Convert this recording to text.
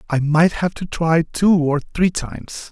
I might have to try 2 or 3 times.